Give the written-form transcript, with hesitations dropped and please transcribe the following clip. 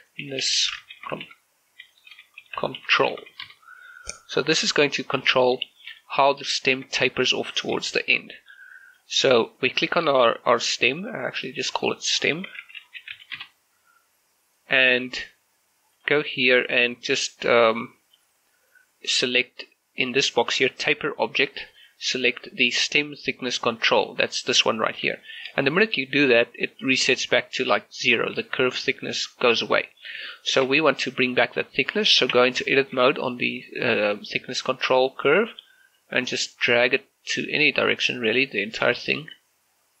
in this control. So this is going to control how the stem tapers off towards the end. So we click on our stem, I actually just call it stem, and go here and just select in this box here, taper object, select the stem thickness control. That's this one right here. And the minute you do that, it resets back to like 0. The curve thickness goes away. So we want to bring back that thickness. So go into edit mode on the thickness control curve and just drag it to any direction, really, the entire thing.